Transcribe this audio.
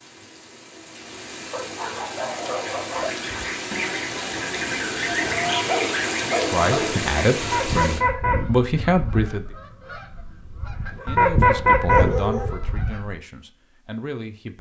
Right, added, drink. But he had breathed deep. Many of his people had done for 3 generations, and really he